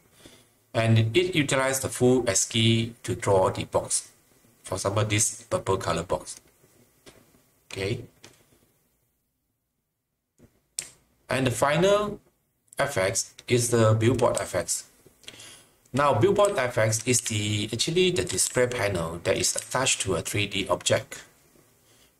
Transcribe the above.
And it utilizes the full ASCII to draw the box. For example, this purple color box. Okay. And the final FX is the billboard FX. Now, billboard FX is actually the display panel that is attached to a 3D object.